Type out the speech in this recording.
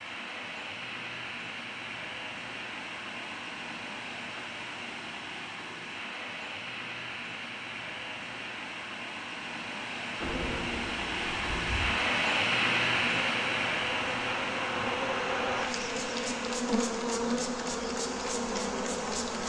(no speech)